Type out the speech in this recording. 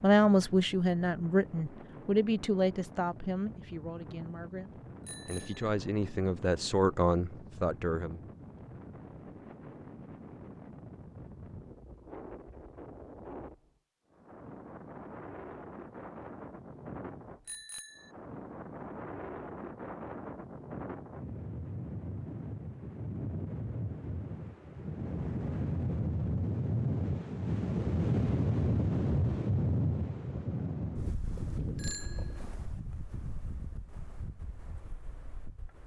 But I almost wish you had not written. Would it be too late to stop him if you wrote again, Margaret? And if he tries anything of that sort on, thought Durham.